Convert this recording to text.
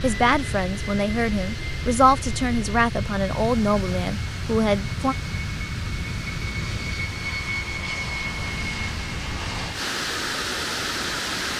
His bad friends, when they heard him, resolved to turn his wrath upon an old nobleman who had